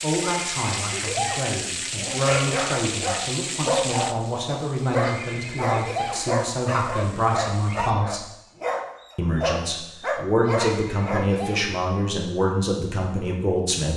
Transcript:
All that time I felt afraid, and growing craving to look once more on whatever remained of the little life that seemed so happy and bright in my past. Merchants, wardens of the company of fishmongers and wardens of the company of goldsmiths,